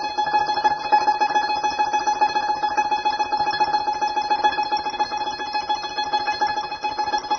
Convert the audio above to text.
(no speech)